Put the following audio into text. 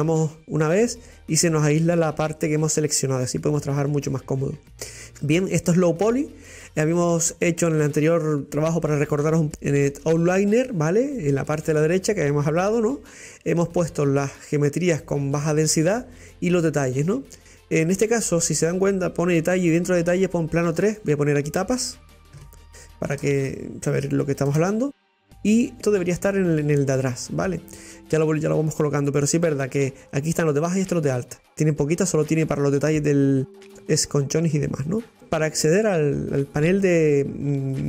una vez y se nos aísla la parte que hemos seleccionado, así podemos trabajar mucho más cómodo. Bien, esto es Low Poly. Habíamos hecho en el anterior trabajo, para recordaros, en el Outliner, ¿vale? En la parte de la derecha que habíamos hablado, ¿no? Hemos puesto las geometrías con baja densidad y los detalles, ¿no? En este caso, si se dan cuenta, pone detalle y dentro de detalle pone plano 3. Voy a poner aquí tapas para que saber lo que estamos hablando. Y esto debería estar en el de atrás, ¿vale? Ya lo vamos colocando, pero sí es verdad que aquí están los de baja y estos los de alta. Tienen poquitas, solo tiene para los detalles del esconchones y demás, ¿no? Para acceder al panel de